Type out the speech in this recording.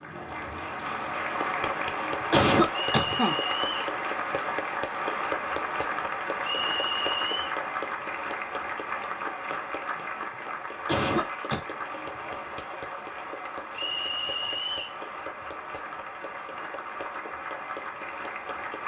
(no speech)